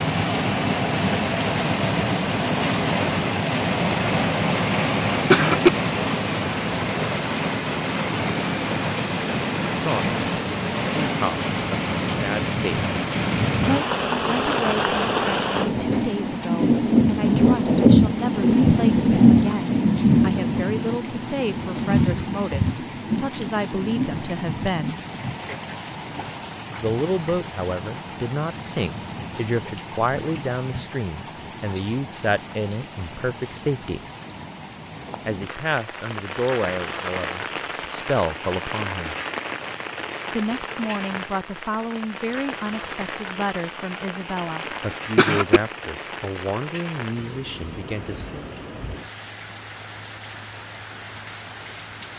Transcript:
Sad state. My delay in dispatching you 2 days ago, and I trust I shall never be plagued with them again. I have very little to say for Frederick's motives, such as I believe them to have been. The little boat, however, did not sink. It drifted quietly down the stream, and the youth sat in it in perfect safety. As he passed under the doorway, however, a spell fell upon him. The next morning brought the following very unexpected letter from Isabella. A few days after, a wandering musician began to sing